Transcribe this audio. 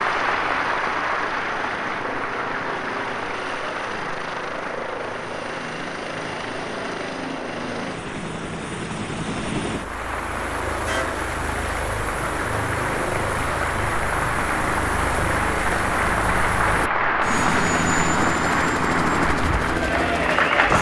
(no speech)